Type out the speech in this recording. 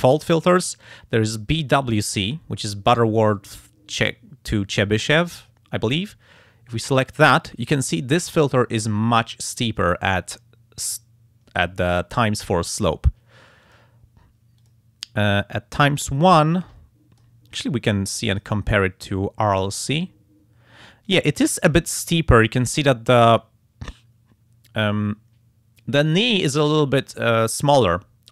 default filters. There's BWC, which is Butterworth to Chebyshev, I believe. If we select that, you can see this filter is much steeper at the ×4 slope. At ×1, actually we can see and compare it to RLC. Yeah, it is a bit steeper. You can see that the knee is a little bit smaller